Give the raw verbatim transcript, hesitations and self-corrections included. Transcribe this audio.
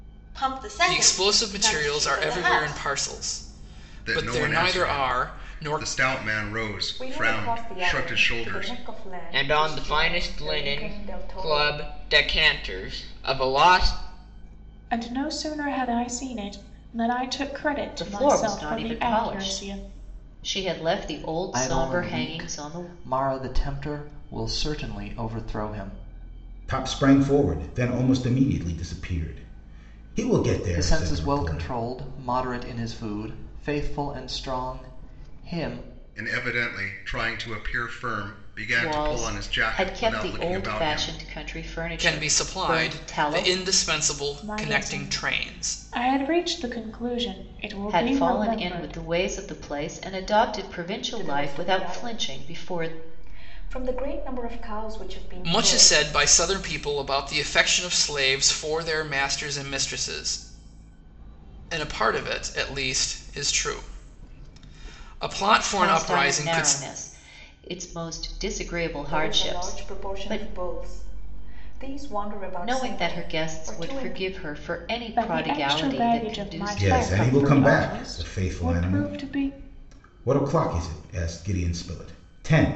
Pump the second. The explosive materials are everywhere in parcels, that but no there neither are nor. The stout man rose, frowned, shrugged his shoulders, and on the finest linen club decanters of a lost. And no sooner had I seen it than I took credit to myself for the accuracy. She had left the old somber hangings on the. Mara the Tempter will certainly overthrow him. Pop sprang forward, then almost immediately disappeared. He will get there. His senses well controlled, moderate in his food, faithful and strong. Him, and evidently trying to appear firm, began Walls to pull on his jacket had kept without the old-fashioned country furniture. Can be supplied the indispensable My connecting lesson. trains. I had reached the conclusion it will had be fallen remembered. in with the ways of the place and adopted provincial life without flinching before. From the great number of cows which have been. Much is said by Southern people about the affection of slaves for their masters and mistresses, and a part of it, at least, is true. A plot for an uprising could its most disagreeable hardships, but these wander about knowing that her guests would forgive her for any prodigality that conduced to yes, and he will come back, the faithful animal. What o'clock is it? Asked Gideon Spilett. Ten.